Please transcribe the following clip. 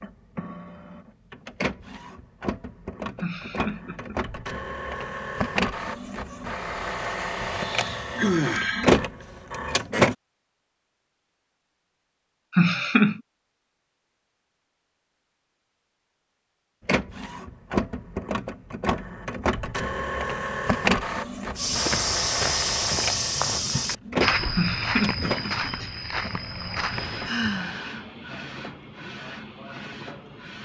(no speech)